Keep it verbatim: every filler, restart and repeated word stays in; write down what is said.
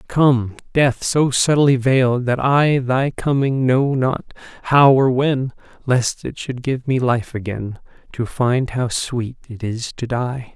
Come, death so subtly veiled that I thy coming know not how or when, lest it should give me life again, to find how sweet it is to die.